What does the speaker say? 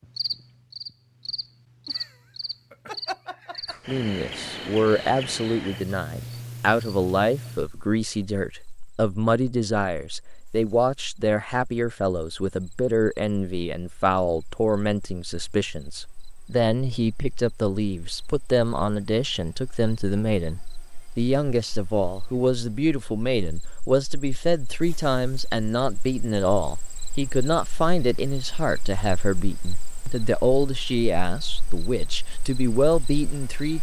Cleanliness were absolutely denied. Out of a life of greasy dirt, of muddy desires, they watched their happier fellows with a bitter envy and foul, tormenting suspicions. Then he picked up the leaves, put them on a dish, and took them to the maiden. The youngest of all, who was the beautiful maiden, was to be fed 3 times and not beaten at all. He could not find it in his heart to have her beaten. The old she asked, the witch, to be well beaten 3